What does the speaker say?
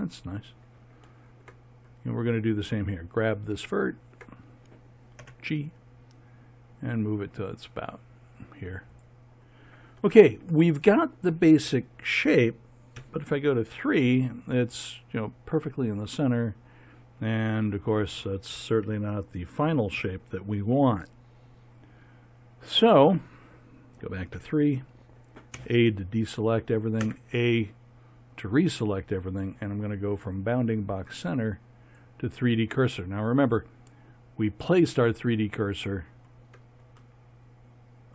That's nice. And we're going to do the same here. Grab this vert, G, and move it to its about here. Okay, we've got the basic shape, but if I go to 3, it's perfectly in the center, and of course that's certainly not the final shape that we want. So go back to 3, A to deselect everything, A to reselect everything, and I'm going to go from bounding box center to 3D cursor. Now remember, we placed our 3D cursor